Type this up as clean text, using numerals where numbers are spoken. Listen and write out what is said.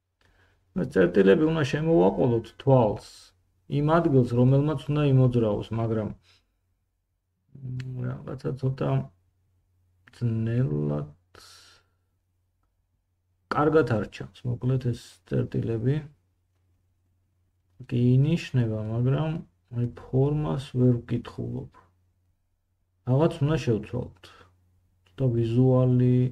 წერტილები უნდა შემოვაყოლოთ თვალს იმ ადგილს, რომელმაც უნდა იმოძრაოს, მაგრამ რაღაცა ცოტა ძნელად კარგად არ ჩანს, მოკლედ ეს წერტილები კი ინიშნება, მაგრამ აი ფორმას ვერ ვკითხულობ. Რაღაც უნდა შევცვალოთ. ცოტა ვიზუალი